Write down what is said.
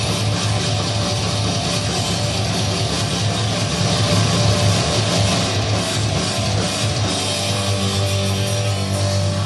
(no speech)